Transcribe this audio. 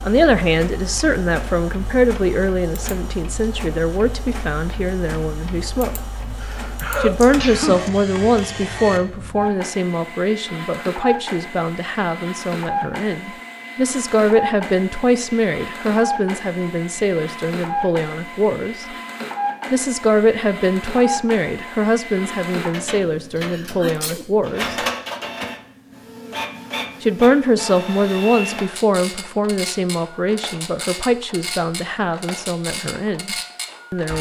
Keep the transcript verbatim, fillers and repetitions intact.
On the other hand, it is certain that from comparatively early in the seventeenth century there were to be found here and there women who smoked. She had burned herself more than once before in performing the same operation, but her pipe she was bound to have, and so met her end. Missus Garbutt had been twice married, her husbands having been sailors during the Napoleonic Wars. Missus Garbutt had been twice married, her husbands having been sailors during the Napoleonic Wars. She had burned herself more than once before in performing the same operation, but her pipe she was bound to have, and so met her end. And there